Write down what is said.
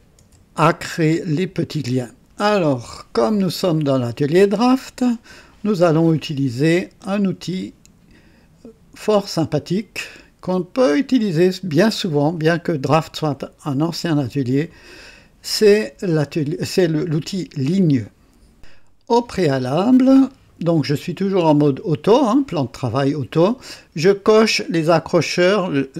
à créer les petits liens. Alors, comme nous sommes dans l'atelier Draft, nous allons utiliser un outil fort sympathique qu'on peut utiliser bien souvent, bien que Draft soit un ancien atelier, c'est l'outil Ligne. Au préalable, donc je suis toujours en mode auto, plan de travail auto, je coche les accrocheurs,